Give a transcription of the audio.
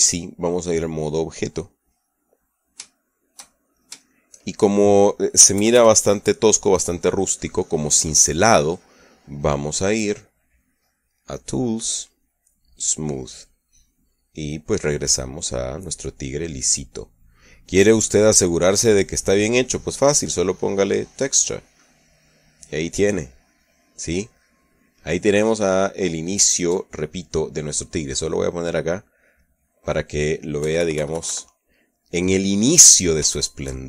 sí, vamos a ir al modo objeto. Y como se mira bastante tosco, bastante rústico, como cincelado, vamos a ir a Tools, Smooth. Y pues regresamos a nuestro tigre lisito. ¿Quiere usted asegurarse de que está bien hecho? Pues fácil, solo póngale Texture. Y ahí tiene. ¿Sí? Ahí tenemos el inicio, repito, de nuestro tigre. Solo voy a poner acá para que lo vea, digamos, en el inicio de su esplendor.